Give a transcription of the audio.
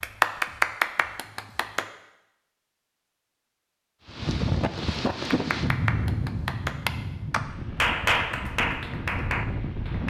(no speech)